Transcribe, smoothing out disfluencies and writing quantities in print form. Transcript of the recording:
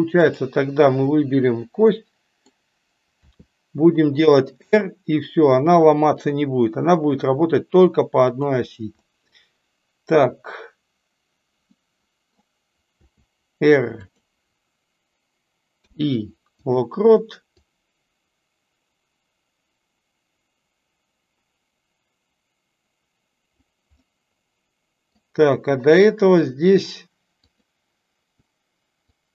Получается, тогда мы выберем кость, будем делать R, и все, она ломаться не будет. Она будет работать только по одной оси. Так. R и локрот. Так, а до этого здесь